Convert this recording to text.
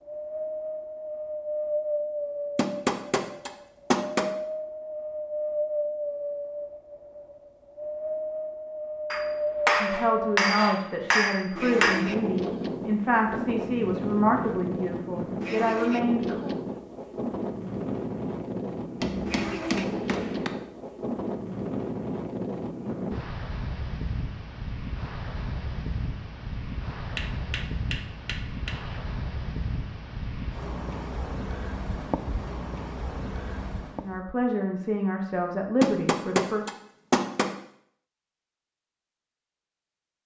Compelled to acknowledge that she had improved in beauty. In fact, CC was remarkably beautiful, yet I remained cold. Our pleasure in seeing ourselves at liberty for the first